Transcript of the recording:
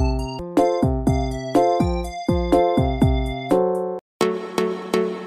(no speech)